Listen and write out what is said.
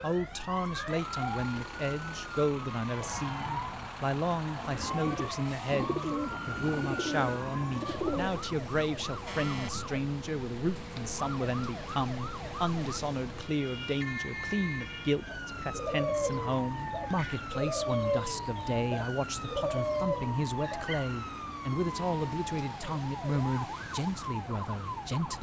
Old tarnished late on Wenlock edge, golden I never see, lie long like snowdrips in the hedge, that will not shower on me. Now to your grave shall friend and stranger, with roof and sun with envy come, undishonoured, clear of danger, clean of guilt, past hence and home. Market place, one dusk of day, I watched the potter thumping his wet clay, and with its all obliterated tongue it murmured, "Gently, brother, gently."